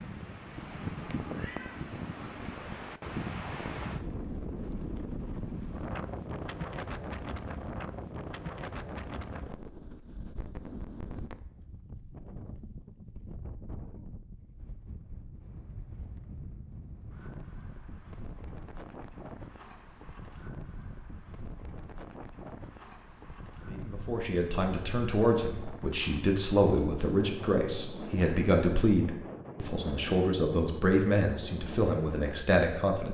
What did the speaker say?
Even before she had time to turn towards him, which she did slowly with a rigid grace, he had begun to plead. The rifles on the shoulders of those brave men seemed to fill him with an ecstatic confidence.